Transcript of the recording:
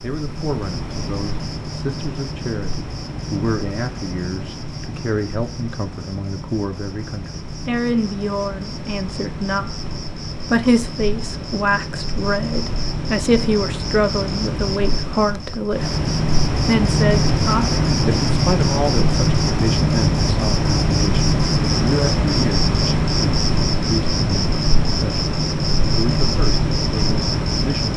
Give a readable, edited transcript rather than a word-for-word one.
They were the forerunners of those Sisters of Charity who were in after years to carry help and comfort among the poor of every country. Aaron Bjorn answered not, but his face waxed red, as if he were struggling with a weight hard to lift, then said to Father, "If in spite of all that such a division meant for solid nation, year after year the mission of the priest and the we prefer to the mission